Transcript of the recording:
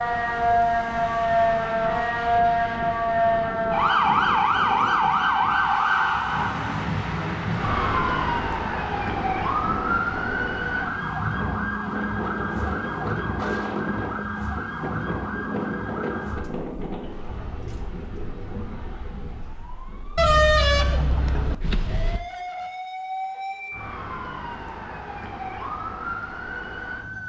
(no speech)